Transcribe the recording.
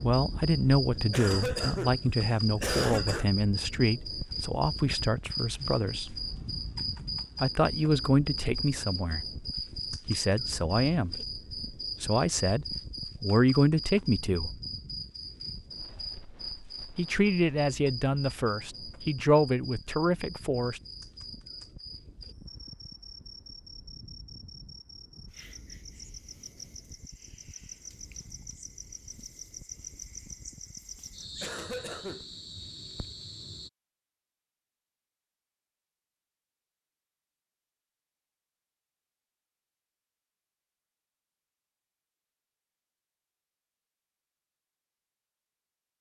Well, I didn't know what to do, not liking to have no quarrel with him in the street, so off we starts for his brother's. "I thought you was going to take me somewhere." He said, "So I am." So I said, "Where are you going to take me to?" He treated it as he had done the first. He drove it with terrific force.